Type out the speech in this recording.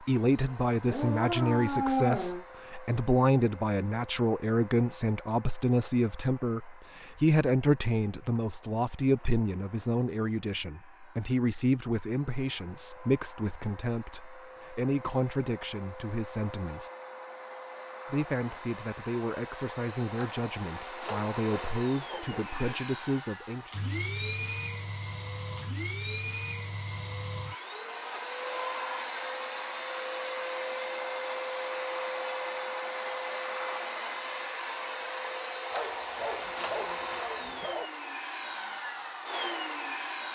Elated by this imaginary success, and blinded by a natural arrogance and obstinacy of temper, he had entertained the most lofty opinion of his own erudition, and he received with impatience, mixed with contempt, any contradiction to his sentiments. They fancied that they were exercising their judgment while they opposed to the prejudices of ancient.